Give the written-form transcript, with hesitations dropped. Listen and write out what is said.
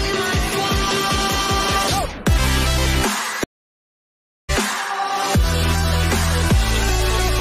(no speech)